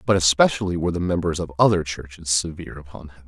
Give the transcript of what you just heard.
but especially were the members of other churches severe upon him.